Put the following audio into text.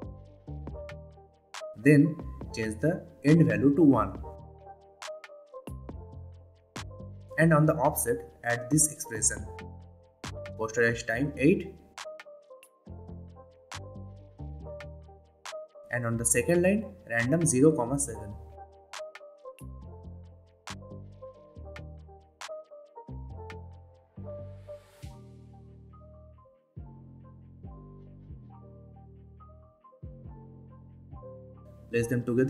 Then change the end value to 1. And on the offset, add this expression. Posterize time 8. And on the second line, random 0,7. Place them together.